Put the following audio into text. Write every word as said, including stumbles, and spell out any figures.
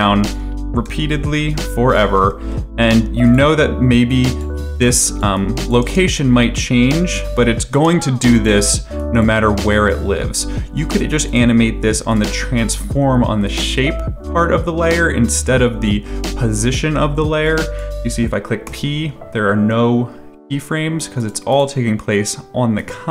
down repeatedly forever, and you know that maybe this um, location might change, but it's going to do this no matter where it lives. You could just animate this on the transform on the shape part of the layer instead of the position of the layer. You see if I click P, there are no keyframes because it's all taking place on the